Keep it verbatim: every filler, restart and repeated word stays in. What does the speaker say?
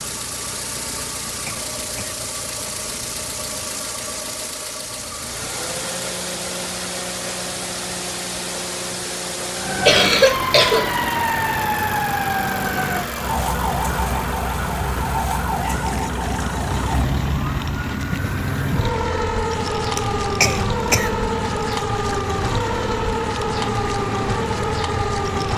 (no speech)